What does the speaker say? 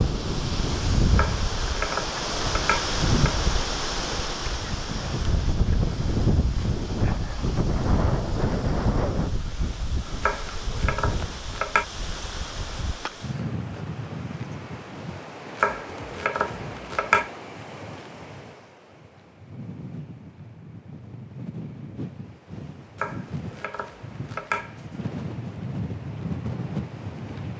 (no speech)